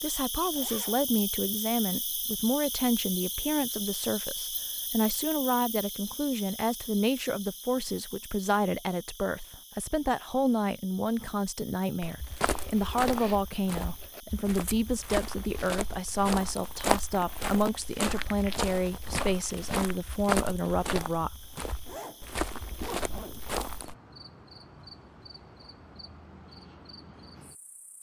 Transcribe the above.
This hypothesis led me to examine with more attention the appearance of the surface, and I soon arrived at a conclusion as to the nature of the forces which presided at its birth. I spent that whole night in one constant nightmare, in the heart of a volcano, and from the deepest depths of the earth I saw myself tossed up amongst the interplanetary spaces under the form of an eruptive rock.